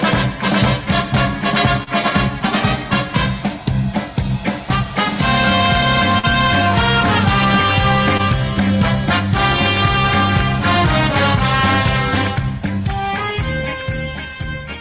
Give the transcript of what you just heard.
(no speech)